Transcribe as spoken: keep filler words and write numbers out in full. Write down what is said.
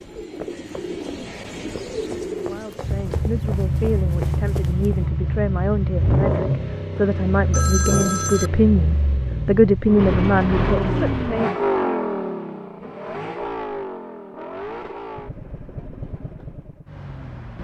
Wild, strange, miserable feeling which tempted me even to betray my own dear Frederick, so that I might regain his good opinion, the good opinion of a man who caused such pain.